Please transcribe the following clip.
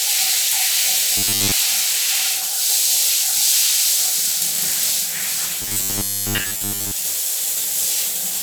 (no speech)